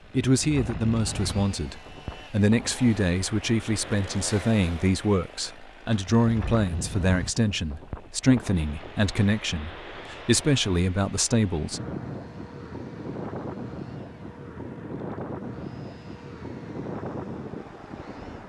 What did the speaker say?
It was here that the most was wanted, and the next few days were chiefly spent in surveying these works and drawing plans for their extension, strengthening and connection, especially about the stables.